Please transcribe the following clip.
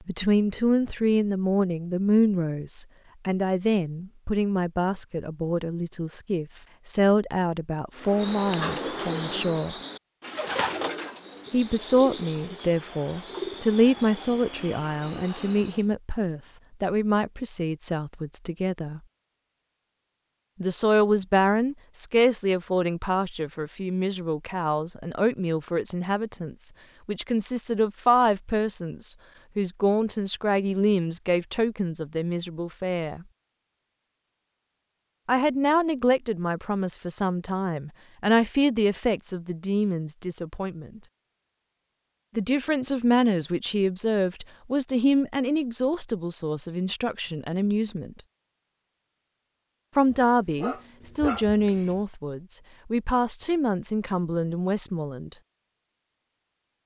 Between 2 and 3 in the morning the moon rose, and I then, putting my basket aboard a little skiff, sailed out about 4 miles from the shore. He besought me, therefore, to leave my solitary isle and to meet him at Perth, that we might proceed southwards together. The soil was barren, scarcely affording pasture for a few miserable cows and oatmeal for its inhabitants, which consisted of 5 persons, whose gaunt and scraggy limbs gave tokens of their miserable fare. I had now neglected my promise for some time, and I feared the effects of the demon's disappointment. The difference of manners which he observed was to him an inexhaustible source of instruction and amusement. From Derby, still journeying northwards, we passed 2 months in Cumberland and Westmoreland.